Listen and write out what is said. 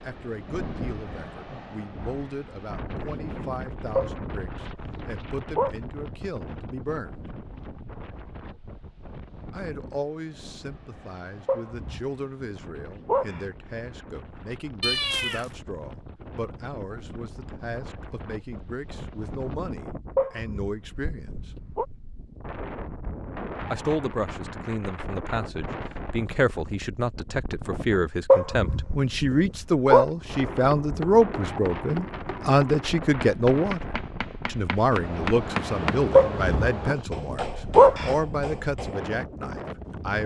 After a good deal of effort, we molded about 25,000 bricks and put them into a kiln to be burned. I had always sympathized with the children of Israel in their task of making bricks without straw, but ours was the task of making bricks with no money and no experience. I stole the brushes to clean them from the passage, being careful he should not detect it for fear of his contempt. When she reached the well, she found that the rope was broken, and that she could get no water. Of marring the looks of some building by lead pencil marks, or by the cuts of a jackknife, I